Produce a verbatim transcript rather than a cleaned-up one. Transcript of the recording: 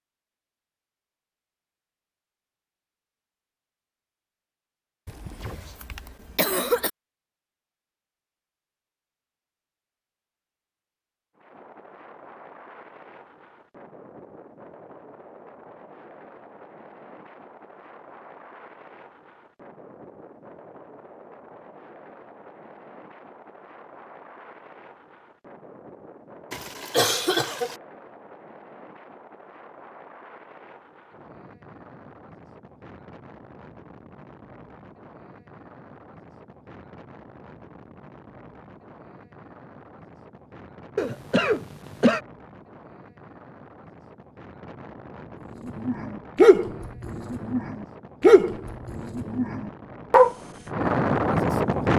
(no speech)